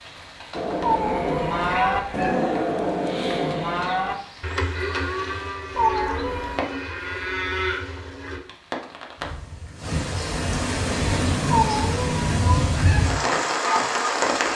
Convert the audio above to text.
(no speech)